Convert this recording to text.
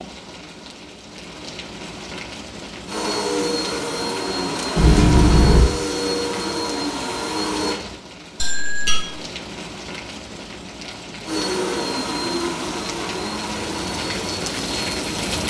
(no speech)